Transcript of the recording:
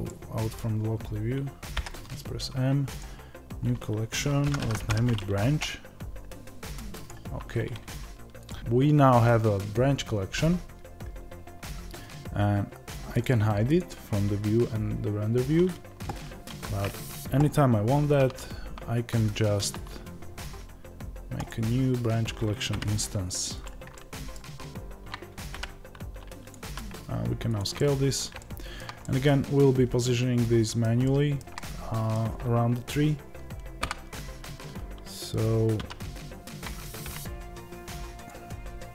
out from local view. Let's press M. New collection. Let's name it branch. Okay. We now have a branch collection, and I can hide it from the view and the render view. But anytime I want that, I can just make a new branch collection instance. We can now scale this, and again we'll be positioning this manually around the tree. So